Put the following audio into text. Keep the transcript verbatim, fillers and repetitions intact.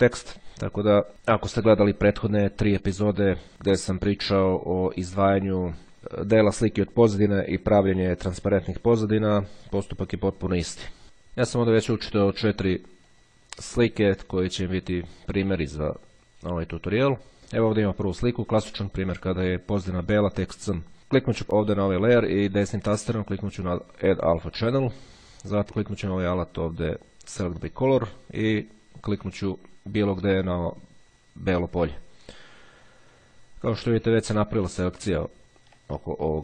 tekst. Tako da, ako ste gledali prethodne tri epizode gdje sam pričao o izdvajanju dela slike od pozadine i pravljenje transparentnih pozadina, postupak je potpuno isti. Ja sam ovdje već učitao četiri slike koji će biti primjeri za ovaj tutorial. Evo ovdje imamo prvu sliku, klasičan primjer kada je pozadina bela, tekst crn. Kliknut ću ovdje na ovaj layer i desnim tasterom kliknut ću na Add Alpha Channel. Zatim kliknut ću na ovaj alat ovdje Select by Color i kliknut ću bilo gdje na belo polje. Kao što vidite, već se napravila selekcija oko ovog